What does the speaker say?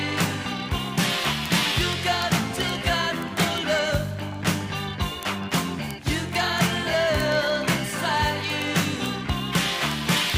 (no speech)